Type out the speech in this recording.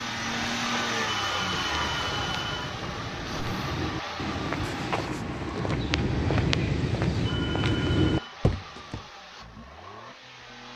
(no speech)